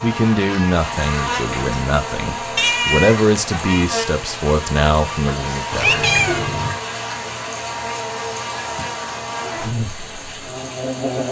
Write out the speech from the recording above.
We can do nothing to win nothing. Whatever is to be steps forth now from the Rune Academy.